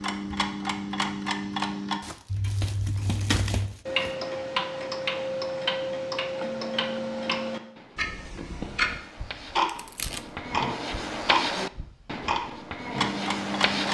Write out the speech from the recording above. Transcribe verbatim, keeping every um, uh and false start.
(no speech)